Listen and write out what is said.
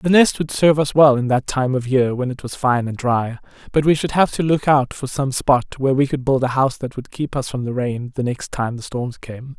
The nest would serve us well in that time of year when it was fine and dry, but we should have to look out for some spot where we could build a house that would keep us from the rain the next time the storms came.